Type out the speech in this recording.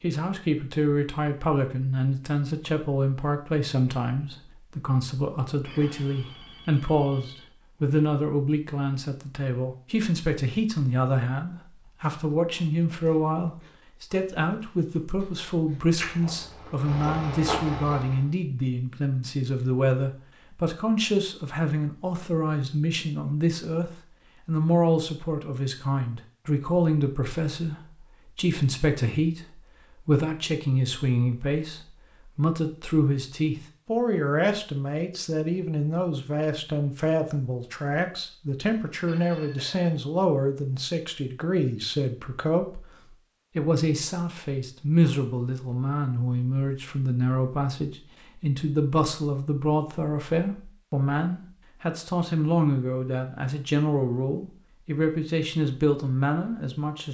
He's housekeeper to a retired publican, and attends a chapel in Park Place sometimes," the constable uttered weightily, and paused, with another oblique glance at the table. Chief Inspector Heat, on the other hand, after watching him for a while, stepped out with the purposeful briskness of a man disregarding indeed the inclemencies of the weather, but conscious of having an authorized mission on this earth and the moral support of his kind. Recalling the Professor, Chief Inspector Heat, without checking his swinging pace, muttered through his teeth, "Fourier estimates that even in those vast unfathomable tracts the temperature never descends lower than 60 degrees, said Procope. It was a sad-faced, miserable little man who emerged from the narrow passage into the bustle of the broad thoroughfare, for man had taught him long ago that, as a general rule, a reputation is built on manner as much as